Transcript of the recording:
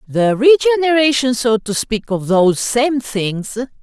The regeneration, so to speak, of those same things